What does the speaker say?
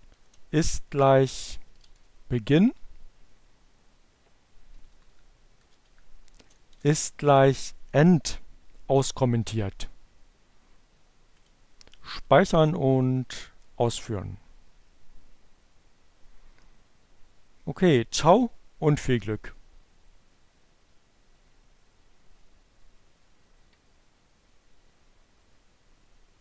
ist gleich Beginn ist gleich End auskommentiert. Speichern und ausführen. Okay, ciao und viel Glück.